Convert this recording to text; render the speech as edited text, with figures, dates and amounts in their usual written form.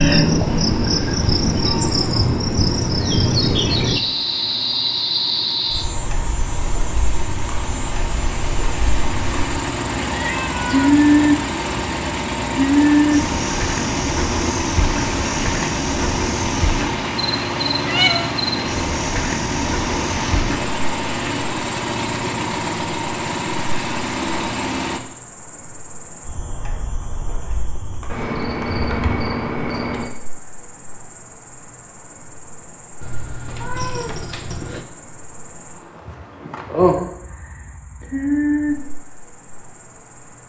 Oh,